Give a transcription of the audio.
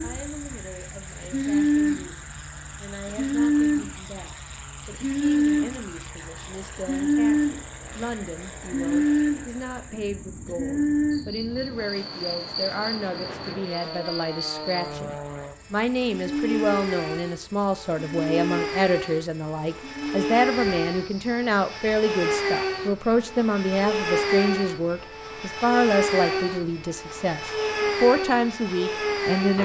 I am in the middle of my attacking loop, and I have not been beaten back. But the king in enemy's position is still uncaptured. London, he wrote, is not paved with gold, but in literary fields there are nuggets to be had by the lightest scratching. My name is pretty well known, in a small sort of way, among editors and the like, as that of a man who can turn out fairly good stuff. To approach them on behalf of a stranger's work is far less likely to lead to success. 4 times a week, and in